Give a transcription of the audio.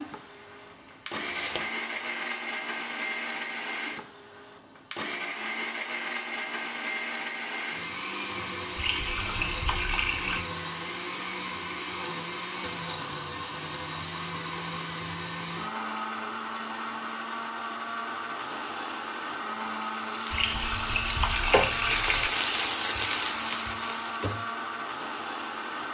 (no speech)